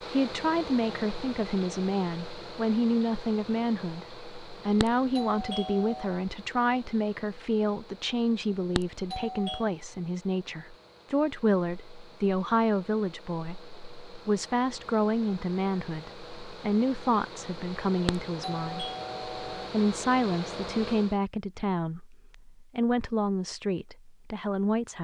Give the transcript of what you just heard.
He had tried to make her think of him as a man, when he knew nothing of manhood, and now he wanted to be with her and to try to make her feel the change he believed had taken place in his nature. George Willard, the Ohio village boy, was fast growing into manhood, and new thoughts had been coming into his mind. And in silence the two came back into town and went along the street to Helen White's house.